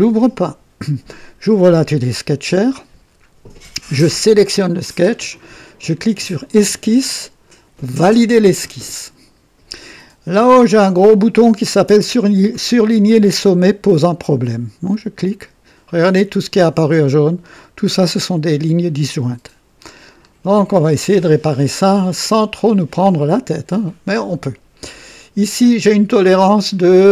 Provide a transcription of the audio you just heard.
J'ouvre pas. J'ouvre l'atelier Sketcher. Je sélectionne le sketch. Je clique sur Esquisse. Valider l'esquisse. Là-haut, j'ai un gros bouton qui s'appelle surligner les sommets posant problème. Donc je clique. Regardez tout ce qui est apparu en jaune. Tout ça, ce sont des lignes disjointes. Donc on va essayer de réparer ça sans trop nous prendre la tête, hein. Mais on peut. Ici, j'ai une tolérance de